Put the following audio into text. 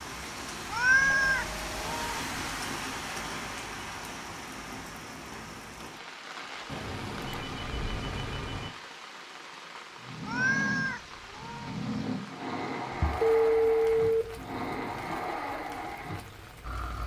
(no speech)